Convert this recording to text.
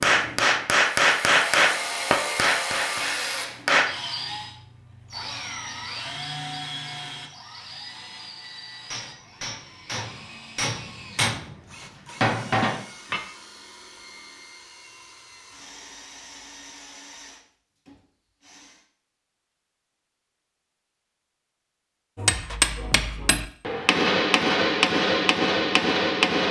(no speech)